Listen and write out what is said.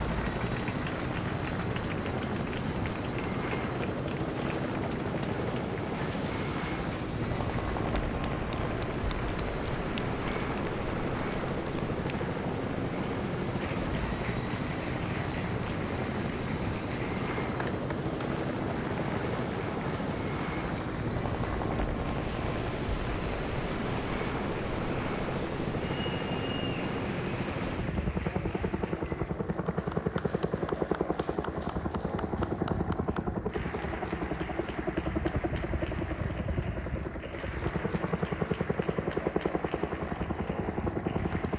(no speech)